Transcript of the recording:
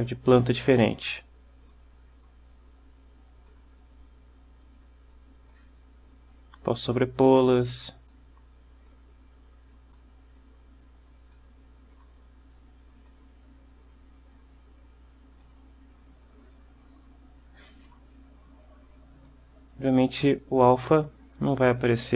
de planta diferente. Posso sobrepô-las. Obviamente o alfa não vai aparecer